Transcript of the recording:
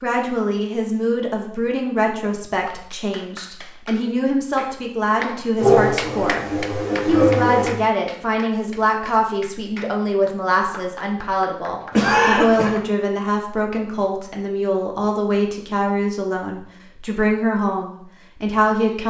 Gradually, his mood of brooding retrospect changed, and he knew himself to be glad to his heart's core. He was glad to get it, finding his black coffee sweetened only with molasses unpalatable. The royal had driven the half-broken colt and the mule all the way to Carew's alone, to bring her home, and how he had come